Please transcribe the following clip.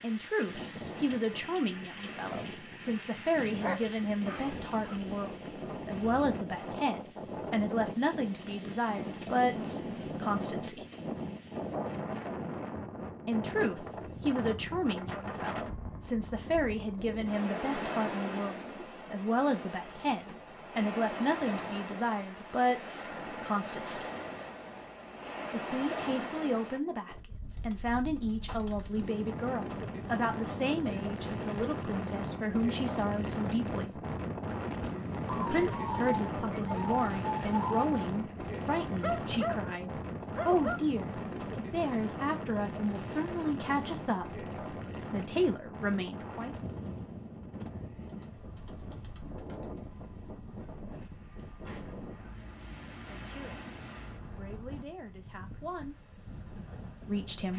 In truth, he was a charming young fellow, since the fairy had given him the best heart in the world, as well as the best head, and had left nothing to be desired but constancy. In truth, he was a charming young fellow, since the fairy had given him the best heart in the world, as well as the best head, and had left nothing to be desired but constancy. The queen hastily opened the baskets and found in each a lovely baby girl, about the same age as the little princess for whom she sorrowed so deeply. The princess heard his puppy roaring, and growing frightened, she cried, "Oh dear, the bear is after us and will certainly catch us up." The tailor remained quite said cheerily, "Bravely dared is half won," reached him